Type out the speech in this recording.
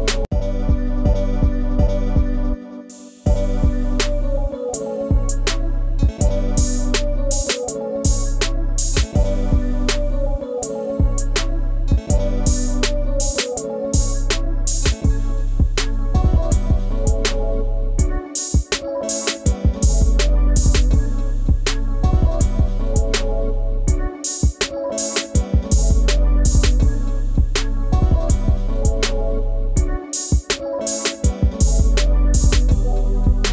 (no speech)